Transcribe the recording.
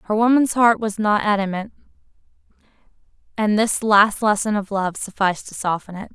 Her woman's heart was not adamant, and this last lesson of love sufficed to soften it.